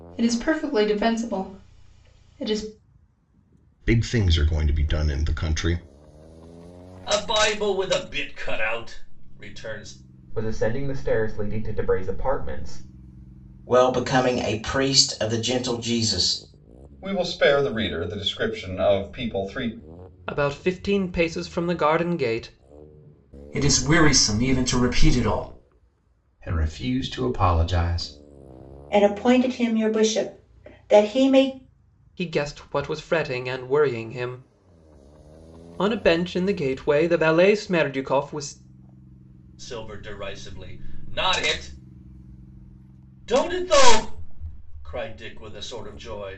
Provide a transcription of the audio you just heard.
It is perfectly defensible. It is... Big things are going to be done in the country. A Bible with a bit cut out, returns. Was ascending the stairs leading to Debray's apartments. Well, becoming a priest of the gentle Jesus. We will spare the reader the description of people 3... About 15 paces from the garden gate. It is wearisome even to repeat it all. And refuse to apologize. And appointed him your bishop, that he may... He guessed what was fretting and worrying him. On a bench in the gateway, the valet Smerdukov was... Silver derisively. Not it! Don't it, though! Cried Dick with a sort of joy.